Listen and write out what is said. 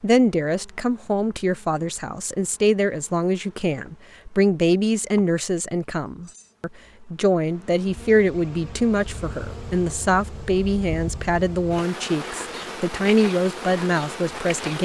Then, dearest, come home to your father's house and stay there as long as you can. Bring babies and nurses and come. Joined that he feared it would be too much for her, and the soft baby hands patted the wan cheeks. The tiny rosebud mouth was pressed against